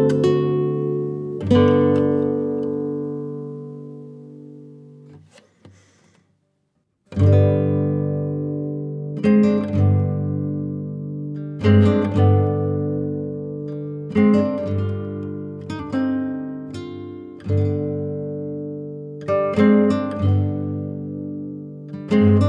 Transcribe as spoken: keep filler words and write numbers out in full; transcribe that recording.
(no speech)